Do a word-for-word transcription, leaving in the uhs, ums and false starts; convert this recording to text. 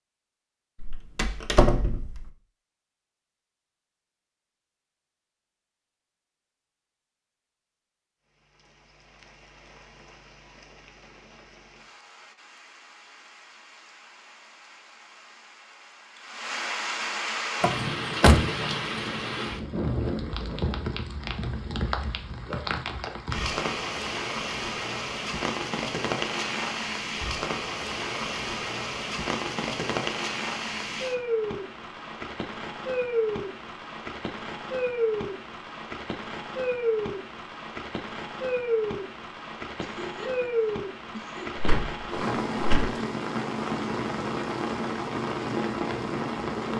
(no speech)